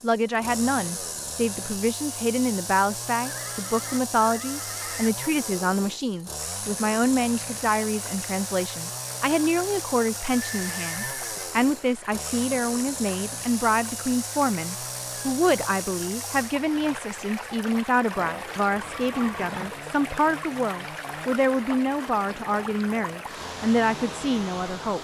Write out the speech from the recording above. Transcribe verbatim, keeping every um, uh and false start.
Luggage I had none, save the provisions hidden in the ballast bag, the books of mythology, and the treatises on the machines, with my own manuscript diaries and translations. I had nearly a quarter's pension in hand, and with this I feed Erwin as maid and bribed the Queen's foreman, who would, I believe, have given me assistance even without a bribe, of our escaping together to some part of the world where there would be no bar to our getting married, and that I could see no other hope.